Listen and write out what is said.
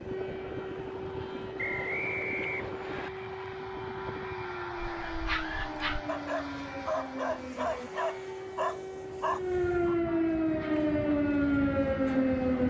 (no speech)